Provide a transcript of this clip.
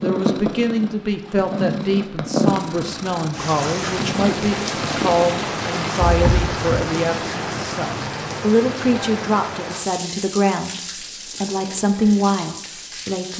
There was beginning to be felt that deep and sombre melancholy which might be called anxiety for the absent self. The little creature dropped of a sudden to the ground, and like something wild, lay